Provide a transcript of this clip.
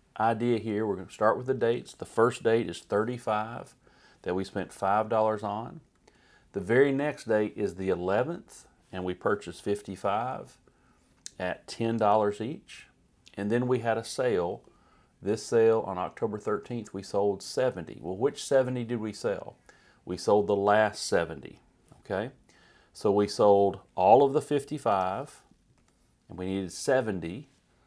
idea here, we're going to start with the dates. The first date is 35 that we spent $5 on. The very next date is the 11th, and we purchased 55 at $10 each. And then we had a sale. This sale on October 13th, we sold 70. Well, which 70 did we sell? We sold the last 70, okay? So we sold all of the 55, and we needed 70.